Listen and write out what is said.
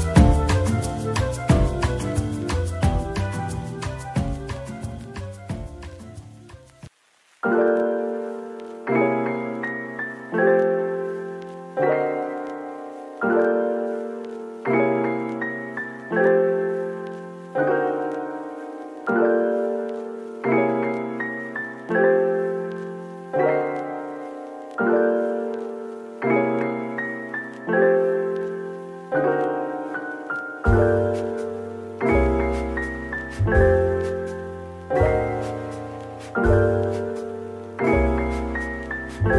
(no speech)